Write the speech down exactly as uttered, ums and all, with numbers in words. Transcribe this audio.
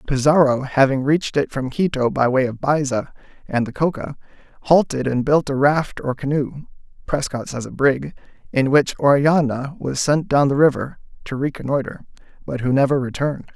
Pizarro, having reached it from Quito by way of Baiza and the Coca, halted and built a raft or canoe, Prescott says a brig, in which Orellana was sent down the river to reconnoiter, but who never returned.